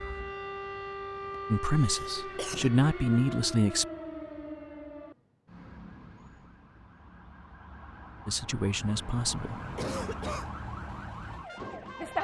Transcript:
premises should not be needlessly the situation as possible.